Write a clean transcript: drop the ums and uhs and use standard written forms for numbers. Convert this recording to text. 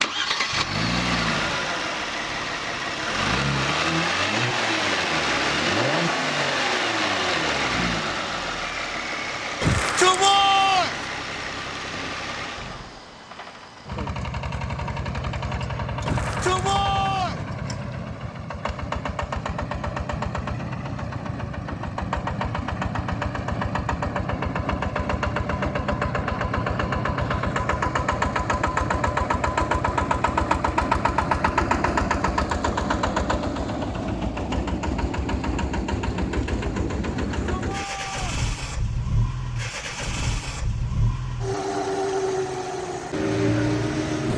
(no speech)